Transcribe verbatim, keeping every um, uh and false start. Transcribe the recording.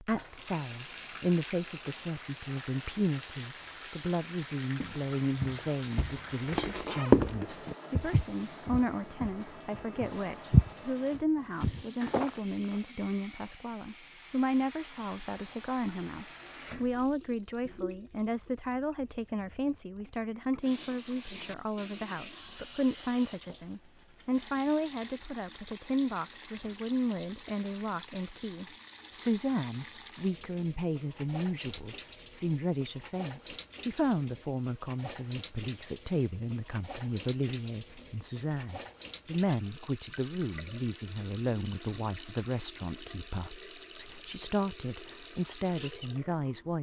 At Farah, in the face of the certainty of impunity, the blood resumed flowing in his veins with delicious gentleness. The person, owner or tenant, I forget which, who lived in the house was an old woman named Doña Pascuala, whom I never saw without a cigar in her mouth. We all agreed joyfully, and as the title had taken our fancy, we started hunting for a blue picture all over the house, but couldn't find such a thing, and finally had to put up with a tin box with a wooden lid and a lock and key. Suzanne, weaker and paler than usual, seemed ready to faint. He found the former commissary of police at table in the company of Olivier and Suzanne. The men quitted the room, leaving her alone with the wife of the restaurant keeper. She started and stared at him with eyes wide.